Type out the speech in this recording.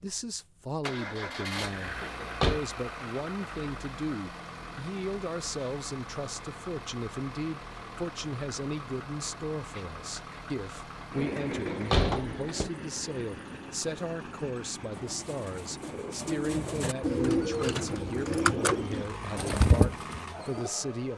This is folly, broken man. There is but one thing to do. Yield ourselves and trust to fortune, if indeed fortune has any good in store for us. If we entered and having hoisted the sail, set our course by the stars, steering for that bridge whence a year before we had embarked for the city of